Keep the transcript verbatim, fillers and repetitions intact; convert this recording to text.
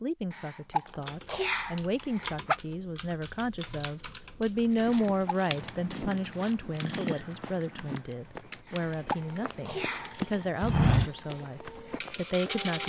sleeping Socrates thought, and waking Socrates was never conscious of, would be no more right than to punish one twin for what his brother twin did, whereof he knew nothing, because their outsides were so like, that they could not